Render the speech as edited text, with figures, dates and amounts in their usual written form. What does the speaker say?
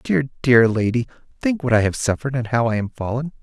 Dear, dear lady, think what I have suffered and how I am fallen.